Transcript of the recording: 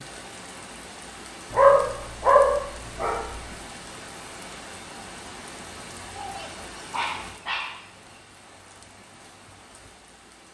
(no speech)